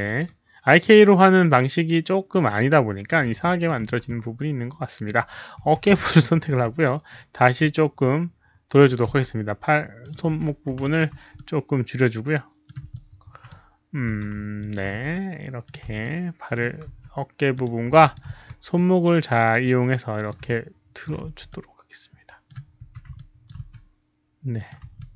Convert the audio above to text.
RK로 하는 방식이 조금 아니다 보니까 이상하게 만들어지는 부분이 있는 것 같습니다. 어깨부를 선택을 하고요. 다시 조금 돌려주도록 하겠습니다. 손목 부분을 조금 줄여주고요. 네, 이렇게 어깨 부분과 손목을 잘 이용해서 이렇게 들어주도록 하겠습니다. 네.